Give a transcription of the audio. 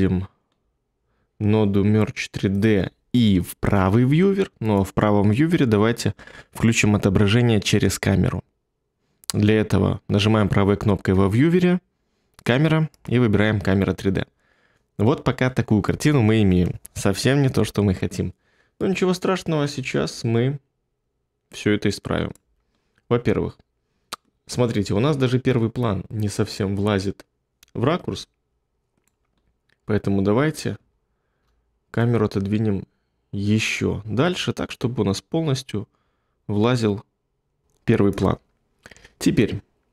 ноду Merge 3D и в правый вьювер, но в правом вьювере давайте включим отображение через камеру. Для этого нажимаем правой кнопкой во вьювере, камера, и выбираем камера 3D. Вот пока такую картину мы имеем. Совсем не то, что мы хотим. Но ничего страшного, сейчас мы все это исправим. Во-первых, смотрите, у нас даже первый план не совсем влазит в ракурс. Поэтому давайте камеру отодвинем еще дальше, так, чтобы у нас полностью влазил первый план. Теперь